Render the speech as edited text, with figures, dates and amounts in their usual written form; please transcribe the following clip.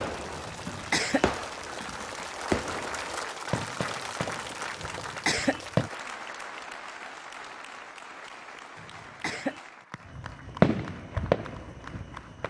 (no speech)